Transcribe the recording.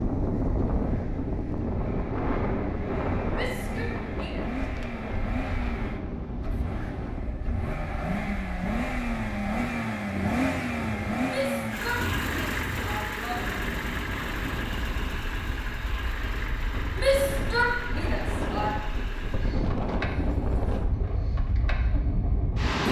(no speech)